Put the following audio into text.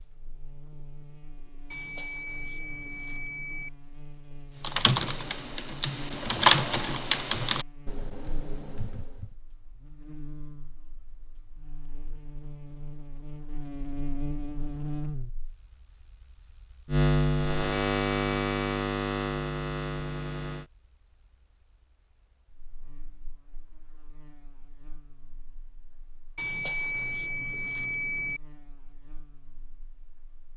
(no speech)